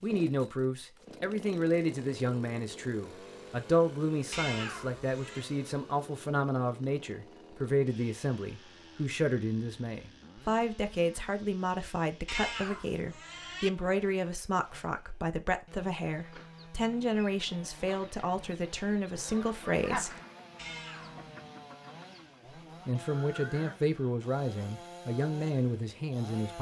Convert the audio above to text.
We need no proofs. Everything related to this young man is true. A dull, gloomy silence, like that which precedes some awful phenomena of nature, pervaded the assembly, who shuddered in dismay. 5 decades hardly modified the cut of a gaiter, the embroidery of a smock frock by the breadth of a hair. 10 generations failed to alter the turn of a single phrase. And from which a damp vapor was rising, a young man with his hands in his pockets.